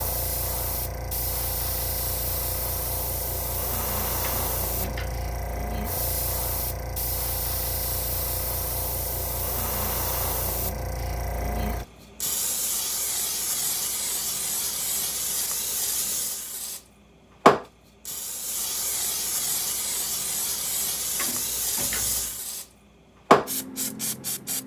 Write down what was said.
(no speech)